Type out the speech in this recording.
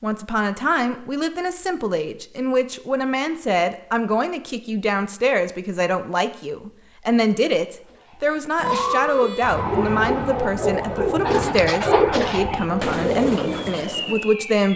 Once upon a time, we lived in a simple age in which when a man said, "I'm going to kick you downstairs because I don't like you," and then did it, there was not a shadow of doubt in the mind of the person at the foot of the stairs that he had come upon an enemy with which they